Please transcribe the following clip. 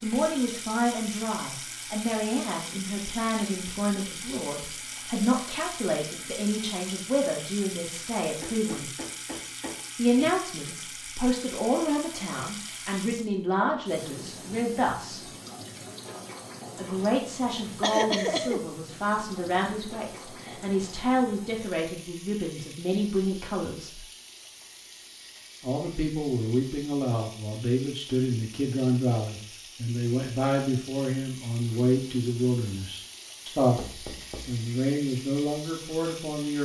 The morning was fine and dry, and Marianne, in her plan of employment abroad, had not calculated for any change of weather during their stay at Cleveland. The announcements, posted all around the town and written in large letters, read thus: a great sash of gold and silver was fastened around his waist, and his tail was decorated with ribbons of many brilliant colours. All the people were weeping aloud while David stood in the Kidron Valley, and they went by before him on the way to the wilderness. Stop. When the rain was no longer poured upon the earth,